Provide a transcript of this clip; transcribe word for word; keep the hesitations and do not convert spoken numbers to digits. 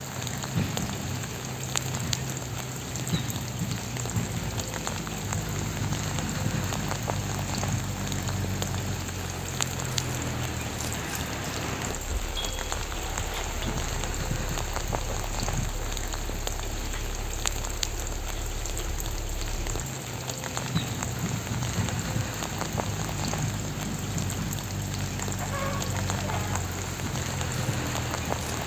(no speech)